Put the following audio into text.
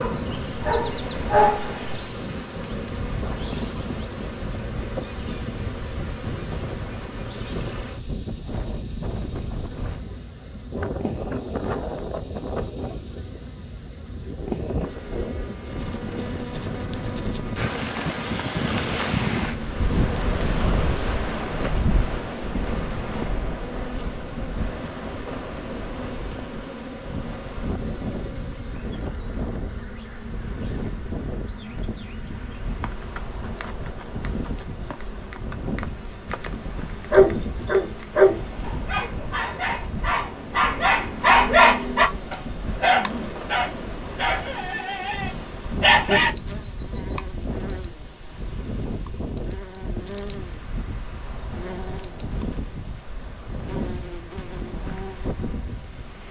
(no speech)